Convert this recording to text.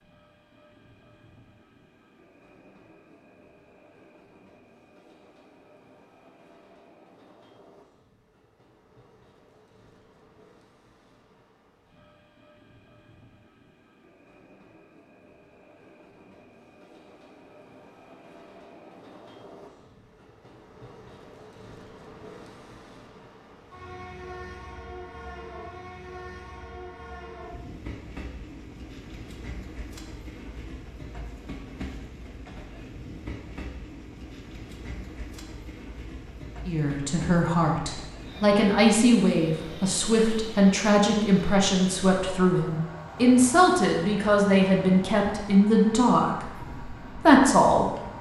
To her heart. Like an icy wave, a swift and tragic impression swept through him. Insulted because they had been kept in the dark. That's all.